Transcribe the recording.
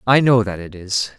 I know that it is.